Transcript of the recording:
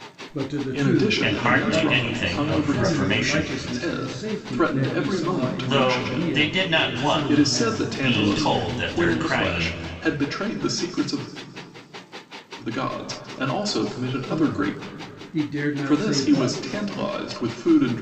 But in addition, and hardly anything of reformation. Threatened every moment. Though they did not want it is said that being told that their Christ had betrayed the secrets of the gods, and also committed other great. For this he was tantalized with food and